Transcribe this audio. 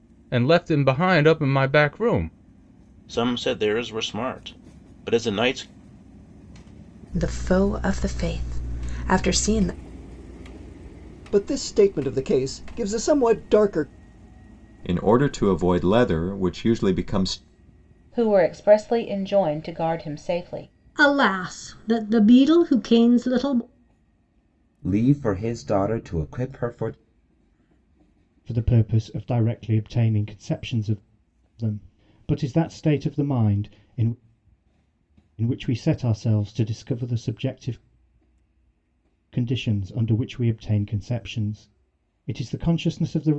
and left him behind up in my back room. Some said theirs were smart, but as the nights... The foe of the faith, after seeing the... But this statement of the case gives a somewhat darker... In order to avoid leather, which usually becomes... Who were expressly enjoined to guard him safely. Alas, that the beadle who Cain's little... Leave for his daughter to equip her for the purpose of directly obtaining conceptions of them. But is that state of the mind in which we set ourselves to discover the subjective conditions under which we obtain conceptions. It is the consciousness of the